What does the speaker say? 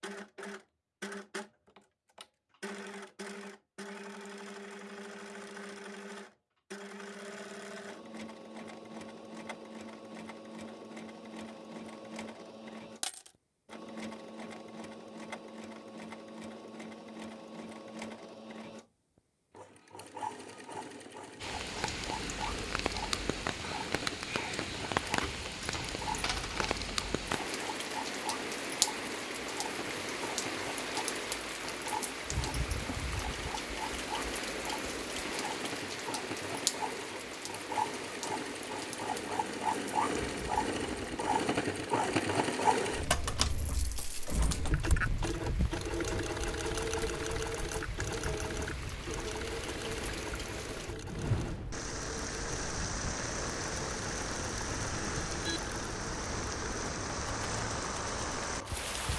(no speech)